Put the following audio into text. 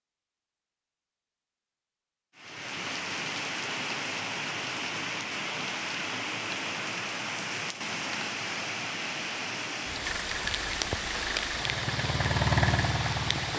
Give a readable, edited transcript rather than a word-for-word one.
(no speech)